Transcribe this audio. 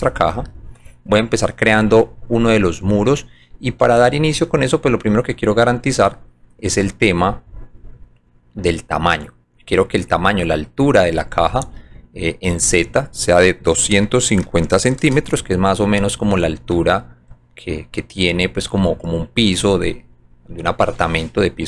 nuestra caja. Voy a empezar creando uno de los muros, y para dar inicio con eso, pues lo primero que quiero garantizar es el tema del tamaño. Quiero que el tamaño, la altura de la caja en Z sea de 250 centímetros, que es más o menos como la altura que tiene pues como un piso de un apartamento de piso